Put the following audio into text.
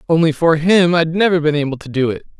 Only for him, I'd never been able to do it.